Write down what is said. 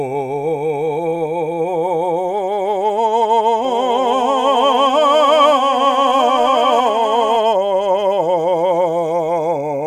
(no speech)